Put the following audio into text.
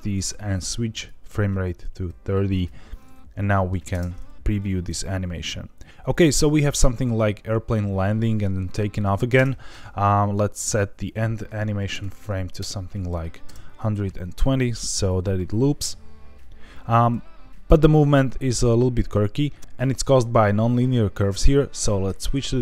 these and switch frame rate to 30, and now we can preview this animation. Okay, so we have something like airplane landing and then taking off again. Let's set the end animation frame to something like 120 so that it loops. But the movement is a little bit quirky and it's caused by non-linear curves here, so let's switch to